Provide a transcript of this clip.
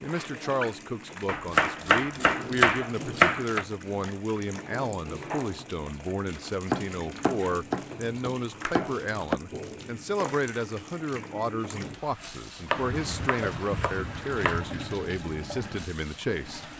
In Mr. Charles Cook's book on this breed, we are given the particulars of one William Allen of Holystone, born in 1704, and known as Piper Allen, and celebrated as a hunter of otters and foxes, and for his strain of rough-haired terriers who so ably assisted him in the chase.